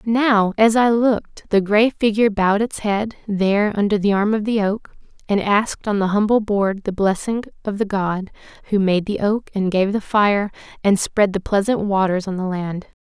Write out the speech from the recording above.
Now, as I looked, the gray figure bowed its head there under the arm of the oak, and asked on the humble board the blessing of the God who made the oak and gave the fire and spread the pleasant waters on the land.